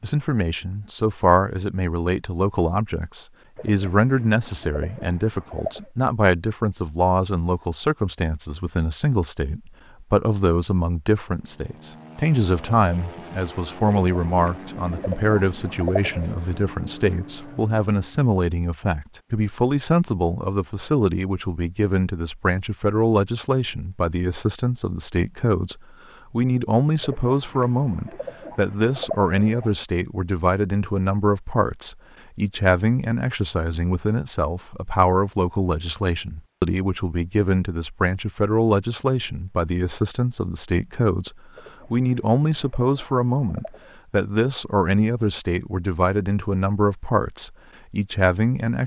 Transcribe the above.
This information, so far as it may relate to local objects, is rendered necessary and difficult not by a difference of laws and local circumstances within a single state, but of those among different states. Changes of time, as was formerly remarked on the comparative situation of the different states, will have an assimilating effect. To be fully sensible of the facility which will be given to this branch of federal legislation by the assistance of the state codes, we need only suppose for a moment that this or any other state were divided into a number of parts, each having and exercising within itself a power of local legislation. Which will be given to this branch of federal legislation by the assistance of the state codes, we need only suppose for a moment that this or any other state were divided into a number of parts, each having and